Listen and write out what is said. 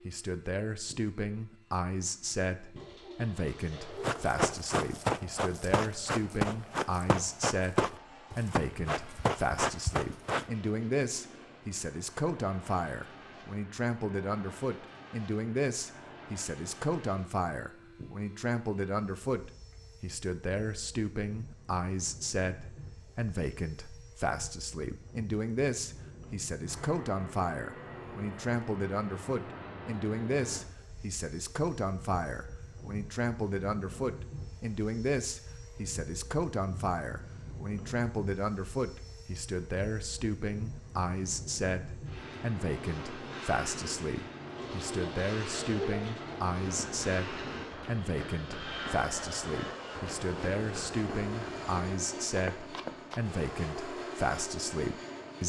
He stood there, stooping, eyes set and vacant, fast asleep. He stood there, stooping, eyes set and vacant, fast asleep. In doing this, he set his coat on fire when he trampled it underfoot. In doing this, he set his coat on fire when he trampled it underfoot. He stood there, stooping, eyes set and vacant, fast asleep. In doing this, he set his coat on fire when he trampled it underfoot. In doing this, he set his coat on fire when he trampled it underfoot. In doing this, he set his coat on fire when he trampled it underfoot. He stood there, stooping, eyes set and vacant, fast asleep. He stood there, stooping, eyes set and vacant, fast asleep. He stood there, stooping, eyes set and vacant, fast asleep.